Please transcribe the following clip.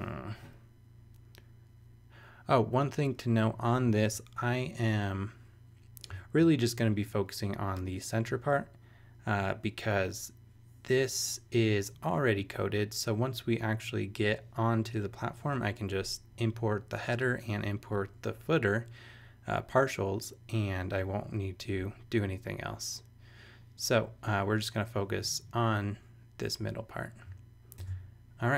Oh, one thing to note on this, I am really just going to be focusing on the center part because this is already coded. So once we actually get onto the platform, I can just import the header and import the footer partials, and I won't need to do anything else. So we're just going to focus on this middle part.